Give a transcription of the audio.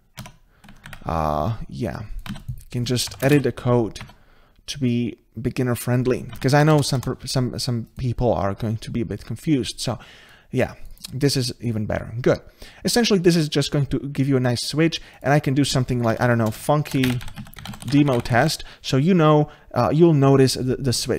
yeah, you can just edit the code to be beginner friendly, because I know some people are going to be a bit confused. So yeah, this is even better. Good. Essentially, this is just going to give you a nice switch, and I can do something like, I don't know, funky demo test. So you know, you'll notice the switch.